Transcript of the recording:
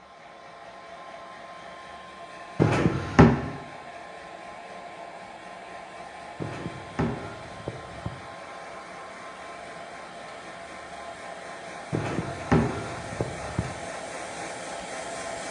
(no speech)